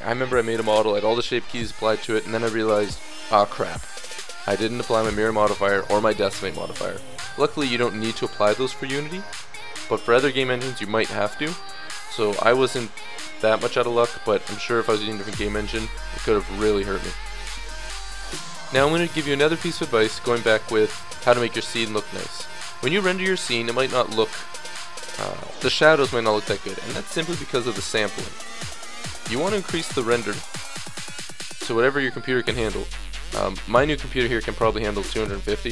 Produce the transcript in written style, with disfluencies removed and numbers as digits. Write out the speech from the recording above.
I remember I made a model, I had all the shape keys applied to it, and then I realized, ah crap, I didn't apply my mirror modifier or my decimate modifier. Luckily you don't need to apply those for Unity, but for other game engines you might have to. So I wasn't that much out of luck, but I'm sure if I was using a different game engine, it could have really hurt me. Now I'm going to give you another piece of advice going back with how to make your scene look nice. When you render your scene, it might not look, the shadows might not look that good, and that's simply because of the sampling. You want to increase the render to whatever your computer can handle. My new computer here can probably handle 250.